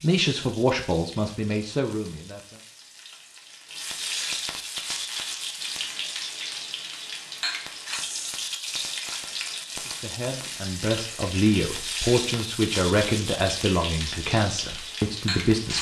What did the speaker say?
Niches for wash bowls must be made so roomy that... The head and breast of Leo, portions which are reckoned as belonging to Cancer. It's to the business